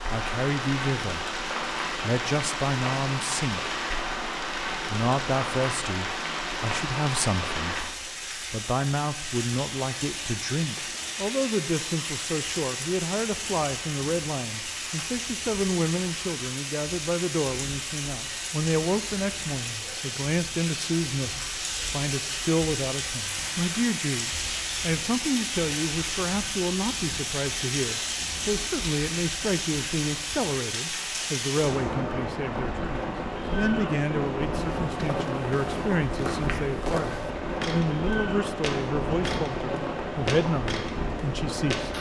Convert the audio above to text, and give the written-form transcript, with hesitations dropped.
I carry thee thither, let just thine arms sink. When art thou thirsty, I should have something, but thy mouth would not like it to drink. Although the distance was so short, he had hired a fly from the Red Lion, and 67 women and children were gathered by the door when he came out. When they awoke the next morning, they glanced into Sue's nook, to find it still without a king. My dear Jude, I have something to tell you which perhaps you will not be surprised to hear, though certainly it may strike you as being accelerated, as the railway company saved their trains. She then began to relate circumstantially her experiences since they had parted, but in the middle of her story her voice faltered, her head nodded, and she ceased.